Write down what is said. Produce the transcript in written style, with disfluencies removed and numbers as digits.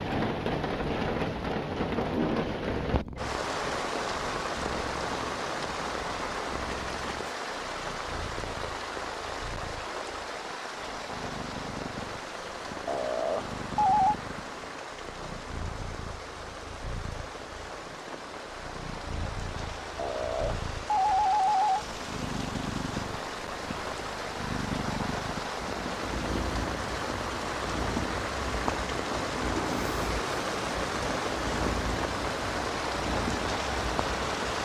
(no speech)